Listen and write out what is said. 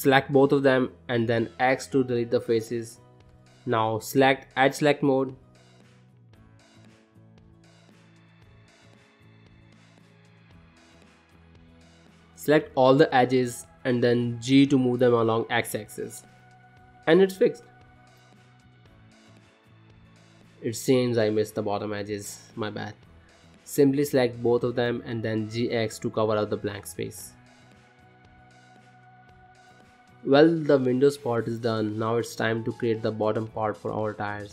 select both of them and then X to delete the faces. Now select Edge Select mode. Select all the edges and then G to move them along X-axis. And it's fixed. It seems I missed the bottom edges, my bad. Simply select both of them and then GX to cover up the blank space. Well, the windows part is done. Now it's time to create the bottom part for our tires.